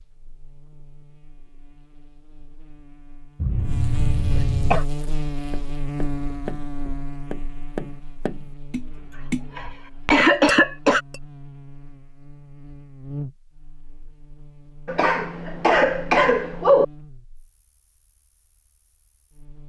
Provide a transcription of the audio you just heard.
(no speech)